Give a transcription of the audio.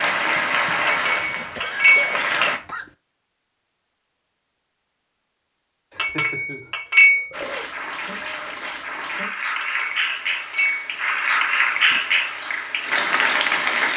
(no speech)